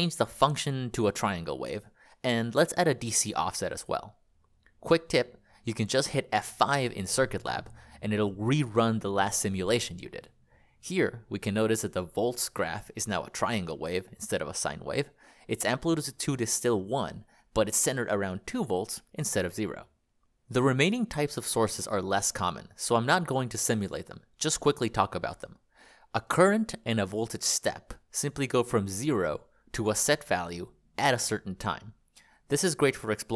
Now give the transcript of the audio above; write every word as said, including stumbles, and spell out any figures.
change the function to a triangle wave, and let's add a D C offset as well. Quick tip, you can just hit F five in Circuit-Lab and it'll rerun the last simulation you did. Here, we can notice that the volts graph is now a triangle wave instead of a sine wave. Its amplitude is still one, but it's centered around two volts instead of zero. The remaining types of sources are less common, so I'm not going to simulate them, just quickly talk about them. A current and a voltage step simply go from zero to a set value at a certain time. This is great for exploring